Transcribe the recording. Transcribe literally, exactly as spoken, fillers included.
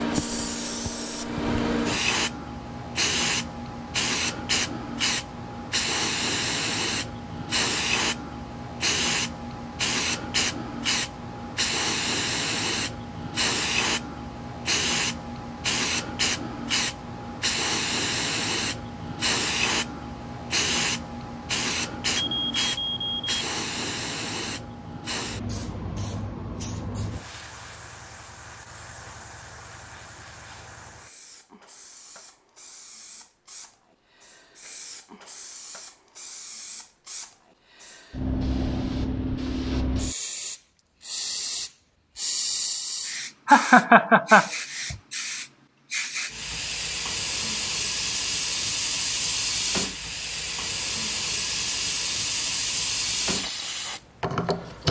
Ha ha ha ha ha!